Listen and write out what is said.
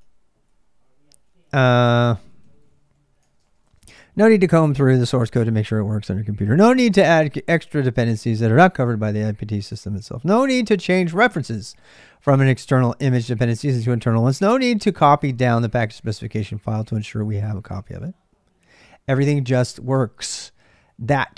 No need to comb through the source code to make sure it works on your computer. No need to add extra dependencies that are not covered by the IPT system itself. No need to change references from an external image dependencies into internal ones. No need to copy down the package specification file to ensure we have a copy of it. Everything just works. That